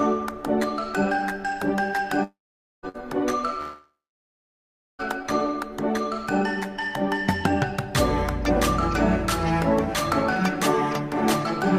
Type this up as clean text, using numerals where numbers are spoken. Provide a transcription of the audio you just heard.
(no speech)